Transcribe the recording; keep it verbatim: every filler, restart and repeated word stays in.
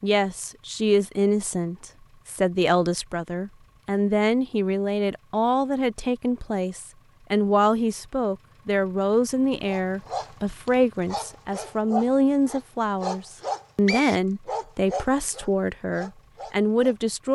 "Yes, she is innocent," said the eldest brother, and then he related all that had taken place, and while he spoke there rose in the air a fragrance as from millions of flowers. And then they pressed toward her, and would have destroyed